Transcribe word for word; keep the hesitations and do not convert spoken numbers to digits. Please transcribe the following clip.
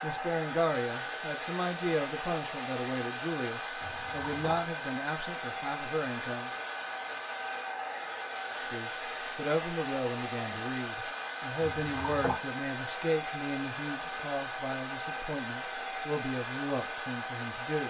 Miss Berengaria had some idea of the punishment that awaited Julius, and would not have been absent for half of her income. She put open the will and began to read. I hope any words that may have escaped me in the heat caused by disappointment will be overlooked when for him to do.